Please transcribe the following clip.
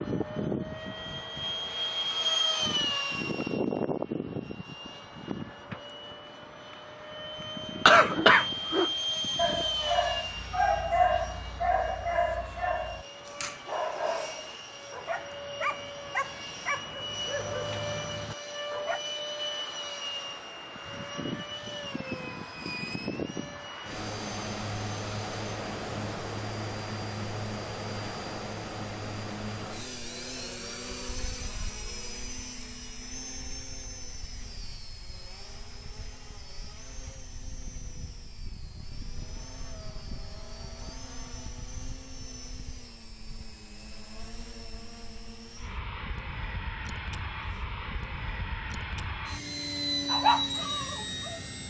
(no speech)